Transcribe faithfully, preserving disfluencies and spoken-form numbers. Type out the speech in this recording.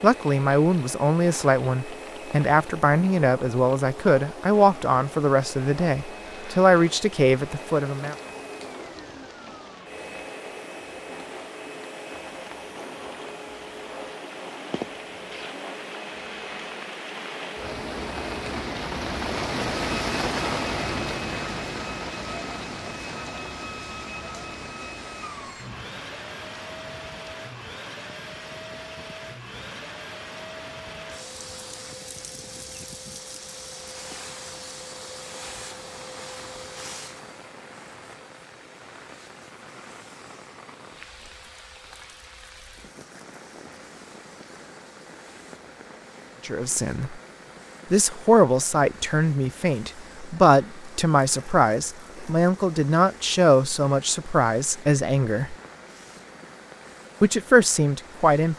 Luckily, my wound was only a slight one, and after binding it up as well as I could, I walked on for the rest of the day, till I reached a cave at the foot of a mountain. Of sin. This horrible sight turned me faint, but, to my surprise, my uncle did not show so much surprise as anger, which at first seemed quite imp-